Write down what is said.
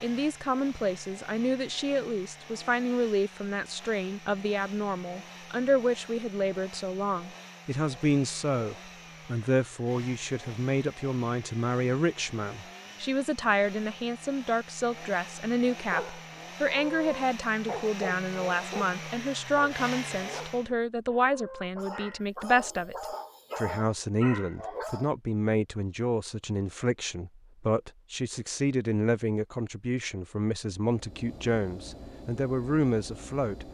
In these commonplaces, I knew that she, at least, was finding relief from that strain of the abnormal, under which we had labored so long. It has been so, and therefore you should have made up your mind to marry a rich man. She was attired in a handsome dark silk dress and a new cap. Her anger had had time to cool down in the last month, and her strong common sense told her that the wiser plan would be to make the best of it. Every house in England could not be made to endure such an infliction, but she succeeded in levying a contribution from Mrs. Montacute Jones, and there were rumours afloat